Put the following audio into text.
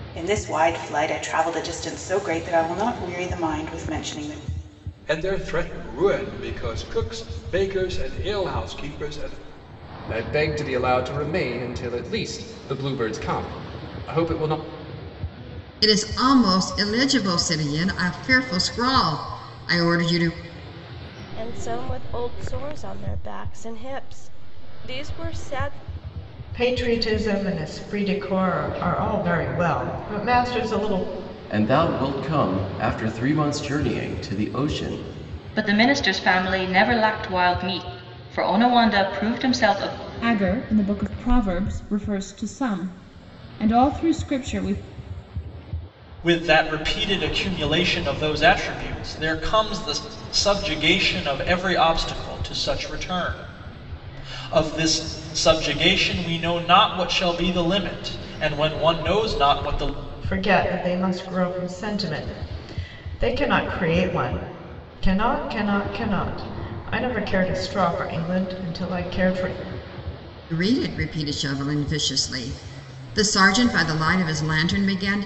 In this wide flight I travelled a distance so great that I will not weary the mind with mentioning them. And they're threatened ruin because cooks, bakers, and alehouse keepers and... I beg to be allowed to remain until at least the bluebirds come. I hope it will not... It is almost illegible, citoyen, a fearful scrawl. I ordered you to... And some with old sores on their backs and hips. These were sad... Patriotism and esprit de corps are all very well, but master's a little... And thou wilt come, after 3 months' journeying, to the ocean. But the minister's family never lacked wild meat, for Onawandah proved himself a... Agar, in the book of Proverbs, refers to some, and all through Scripture with that repeated accumulation of those attributes, there comes the subjugation of every obstacle to such return. Of this subjugation we know not what shall be the limit, and when one knows not what the... Forget that they must grow from sentiment. They cannot create one. Cannot. I never cared a straw for England until I cared for... Read it, repeated Chauvelin viciously. The sergeant by the light of his lantern began